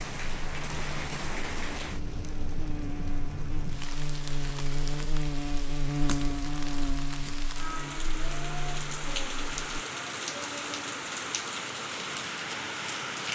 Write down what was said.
(no speech)